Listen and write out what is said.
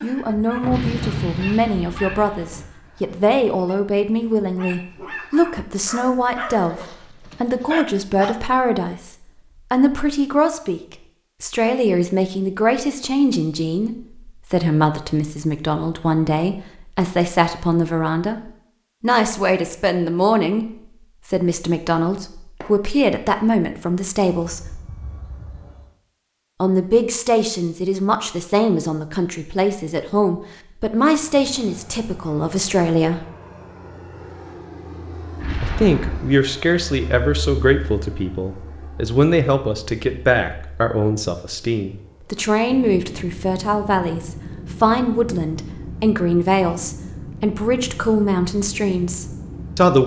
You are no more beautiful than many of your brothers, yet they all obeyed me willingly. Look at the snow-white dove, and the gorgeous bird of paradise, and the pretty grosbeak. Australia is making the greatest change in Jean, said her mother to Mrs. MacDonald one day, as they sat upon the veranda. Nice way to spend the morning, said Mr. MacDonald, who appeared at that moment from the stables. On the big stations it is much the same as on the country places at home, but my station is typical of Australia. I think we are scarcely ever so grateful to people as when they help us to get back our own self-esteem. The train moved through fertile valleys, fine woodland and green vales, and bridged cool mountain streams. Saw the